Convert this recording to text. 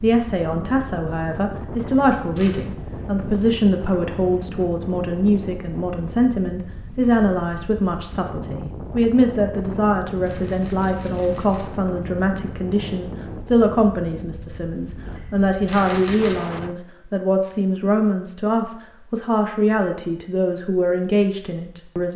The essay on Tasso, however, is delightful reading, and the position the poet holds towards modern music and modern sentiment is analysed with much subtlety. We admit that the desire to represent life at all costs under dramatic conditions still accompanies Mr. Symonds, and that he hardly realises that what seems romance to us was harsh reality to those who were engaged in it.